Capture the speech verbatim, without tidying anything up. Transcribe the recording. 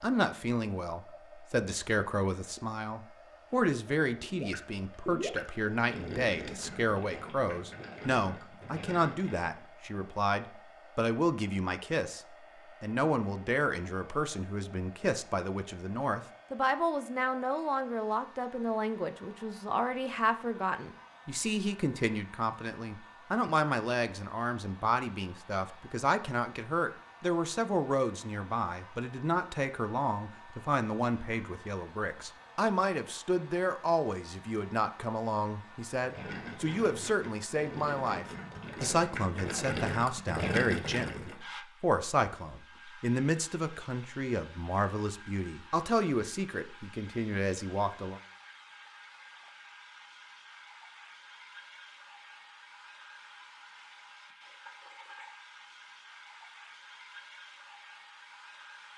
"I'm not feeling well," said the Scarecrow with a smile, "for it is very tedious being perched up here night and day to scare away crows." "No, I cannot do that," she replied, "but I will give you my kiss, and no one will dare injure a person who has been kissed by the Witch of the North." The Bible was now no longer locked up in the language, which was already half forgotten. "You see," he continued confidently, "I don't mind my legs and arms and body being stuffed because I cannot get hurt." There were several roads nearby, but it did not take her long to find the one paved with yellow bricks. "I might have stood there always if you had not come along," he said, "so you have certainly saved my life." The cyclone had set the house down very gently, for a cyclone, in the midst of a country of marvelous beauty. "I'll tell you a secret," he continued as he walked along.